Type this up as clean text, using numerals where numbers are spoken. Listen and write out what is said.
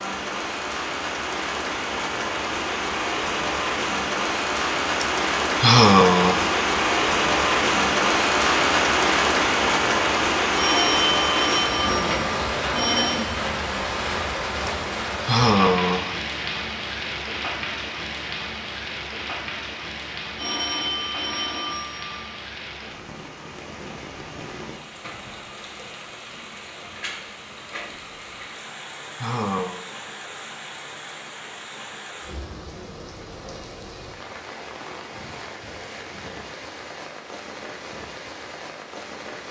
(no speech)